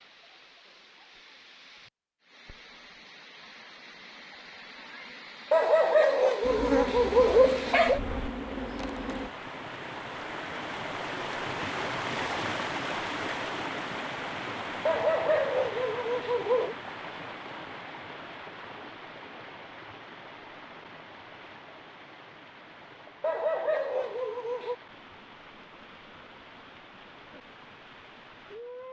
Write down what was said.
(no speech)